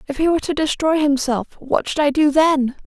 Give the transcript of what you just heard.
If he were to destroy himself, what should I do then?